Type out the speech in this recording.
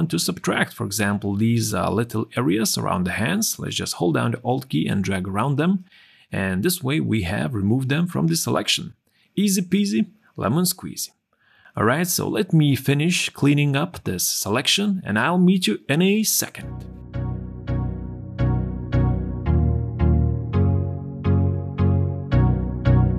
to subtract, for example, these little areas around the hands, let's just hold down the Alt key and drag around them. And this way we have removed them from the selection. Easy peasy, lemon squeezy. Alright, so let me finish cleaning up this selection and I'll meet you in a second.